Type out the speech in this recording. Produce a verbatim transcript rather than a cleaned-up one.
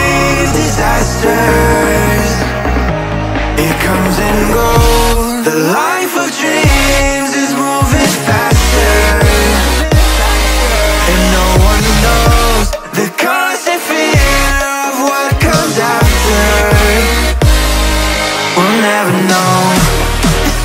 Disasters, it comes and goes. The life of dreams is moving faster, and no one knows the constant fear of what comes after. We'll never know.